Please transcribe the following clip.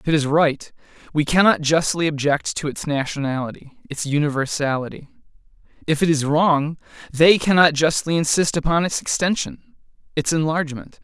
It is right. We cannot justly object to its nationality, its universality. If it is wrong, they cannot justly insist upon its extension, its enlargement.